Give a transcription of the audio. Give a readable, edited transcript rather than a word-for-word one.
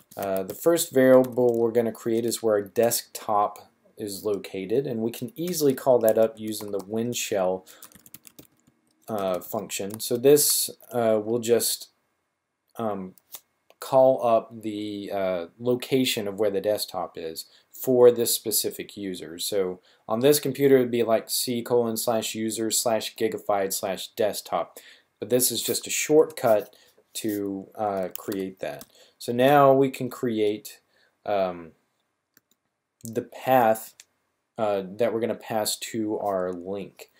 The first variable we're going to create is where our desktop is located, and we can easily call that up using the WinShell function. So this will just call up the location of where the desktop is for this specific user. So on this computer it would be like c:/user/gigabyte/desktop, but this is just a shortcut to create that. So now we can create the path that we're going to pass to our link.